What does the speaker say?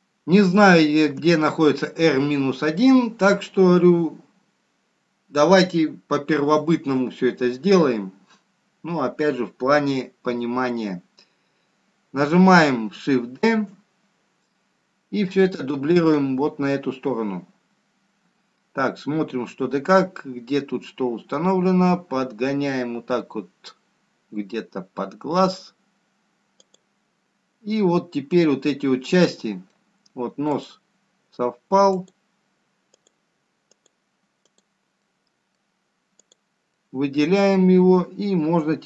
Не знаю, где находится R-1, так что говорю, давайте по первобытному все это сделаем. Ну, опять же, в плане понимания. Нажимаем Shift-D и все это дублируем вот на эту сторону. Так, смотрим, что да как, где тут что установлено. Подгоняем вот так вот где-то под глаз. И вот теперь вот эти вот части, вот нос совпал. Выделяем его и можно